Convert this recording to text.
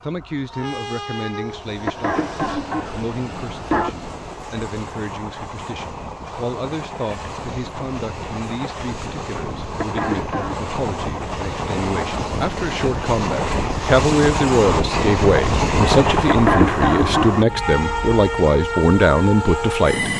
Some accused him of recommending slavish doctrines, promoting persecution, and of encouraging superstition, while others thought that his conduct in these three particulars would admit of apology and extenuation. After a short combat, the cavalry of the royalists gave way, and such of the infantry as stood next them were likewise borne down and put to flight.